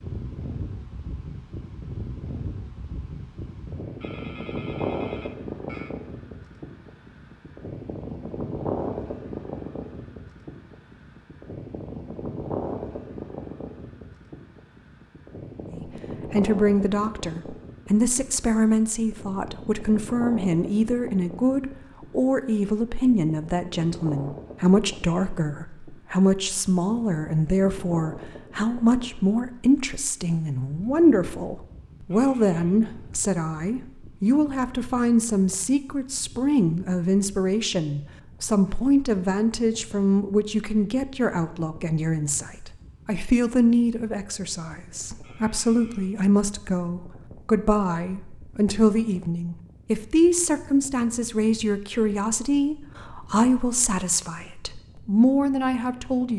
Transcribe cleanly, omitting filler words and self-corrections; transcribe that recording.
And to bring the doctor, and this experiments he thought would confirm him either in a good or evil opinion of that gentleman. How much darker, how much smaller, and therefore how much more interesting and wonderful. Well then, said I, you will have to find some secret spring of inspiration, some point of vantage from which you can get your outlook and your insight. I feel the need of exercise. Absolutely, I must go. Goodbye, until the evening. If these circumstances raise your curiosity, I will satisfy it, more than I have told you.